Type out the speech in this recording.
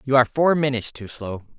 You are 4 minutes too slow.